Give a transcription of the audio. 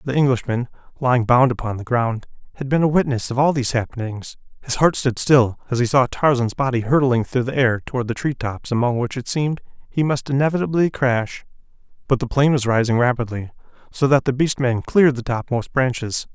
The Englishman, lying bound upon the ground, had been a witness of all these happenings. His heart stood still as he saw Tarzan's body hurtling through the air toward the treetops among which it seemed he must inevitably crash. But the plane was rising rapidly, so that the beast-man cleared the topmost branches,